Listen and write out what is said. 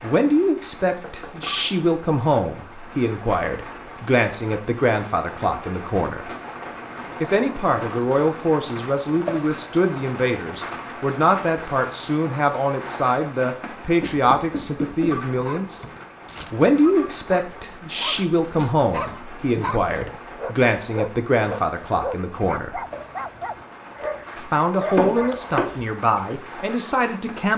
"When do you expect she will come home?" he inquired, glancing at the grandfather clock in the corner. If any part of the royal forces resolutely withstood the invaders, would not that part soon have on its side the patriotic sympathy of millions? "When do you expect she will come home?" he inquired, glancing at the grandfather clock in the corner. Found a hole in a stump nearby and decided to camp